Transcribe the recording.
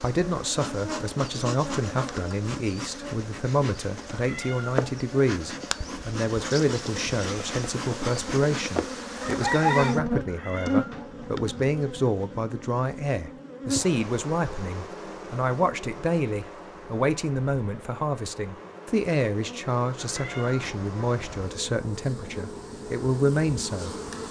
I did not suffer as much as I often have done in the east with the thermometer at 80 or 90 degrees, and there was very little show of sensible perspiration. It was going on rapidly, however, but was being absorbed by the dry air. The seed was ripening, and I watched it daily, awaiting the moment for harvesting. If the air is charged to saturation with moisture at a certain temperature, it will remain so,